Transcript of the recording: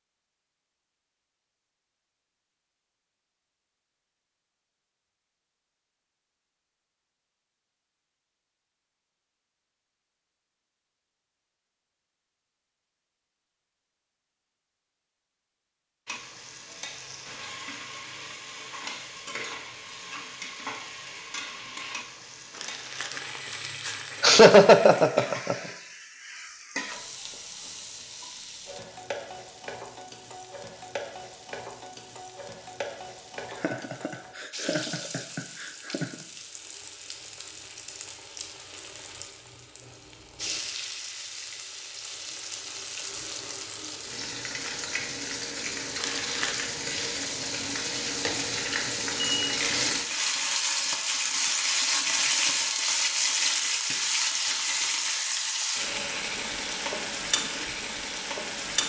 (no speech)